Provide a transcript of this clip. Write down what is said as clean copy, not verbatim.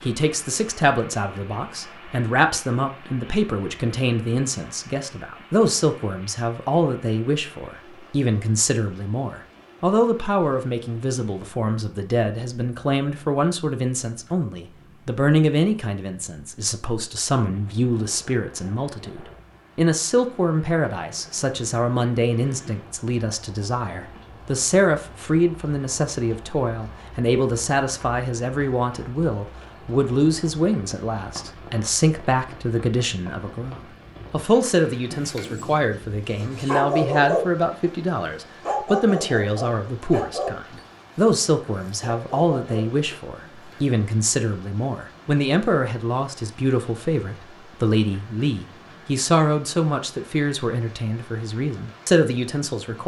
He takes the 6 tablets out of the box and wraps them up in the paper which contained the incense guessed about. Those silkworms have all that they wish for, even considerably more. Although the power of making visible the forms of the dead has been claimed for one sort of incense only, the burning of any kind of incense is supposed to summon viewless spirits in multitude. In a silkworm paradise, such as our mundane instincts lead us to desire, the seraph, freed from the necessity of toil and able to satisfy his every want at will, would lose his wings at last, and sink back to the condition of a grub. A full set of the utensils required for the game can now be had for about $50, but the materials are of the poorest kind. Those silkworms have all that they wish for, even considerably more. When the emperor had lost his beautiful favorite, the Lady Li, he sorrowed so much that fears were entertained for his reason. A set of the utensils required